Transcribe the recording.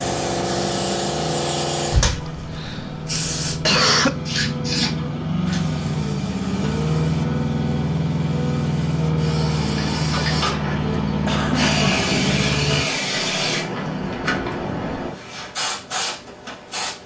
(no speech)